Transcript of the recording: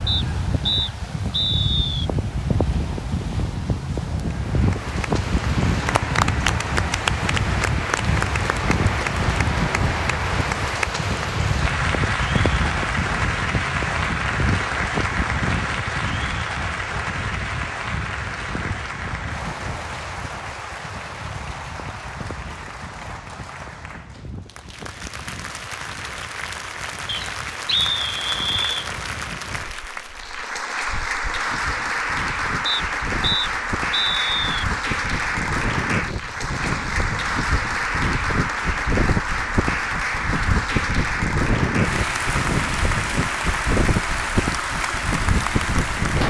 (no speech)